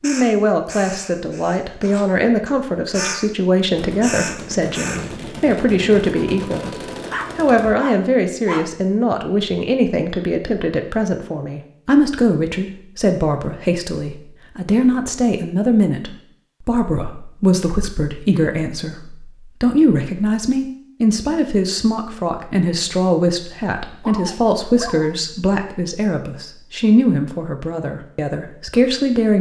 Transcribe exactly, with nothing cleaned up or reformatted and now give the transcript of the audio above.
"You may well class the delight, the honor, and the comfort of such a situation together," said Jim. "They are pretty sure to be equal. However, I am very serious in not wishing anything to be attempted at present for me." "I must go, Richard," said Barbara hastily. "I dare not stay another minute." "Barbara," was the whispered, eager answer. "Don't you recognize me?" In spite of his smock frock and his straw-wisped hat, and his false whiskers black as Erebus, she knew him for her brother. Together, scarcely daring